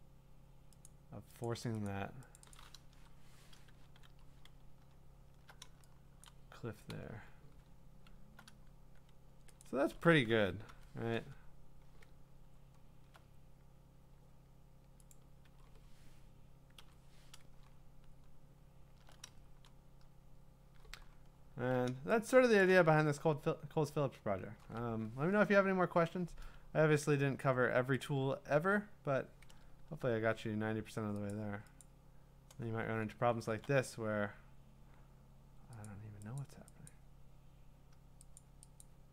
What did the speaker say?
of forcing that cliff there. So that's pretty good, right? And that's sort of the idea behind this Coles Phillips project. Let me know if you have any more questions. I obviously didn't cover every tool ever, but hopefully I got you 90% of the way there. Then you might run into problems like this where I don't even know what's happening.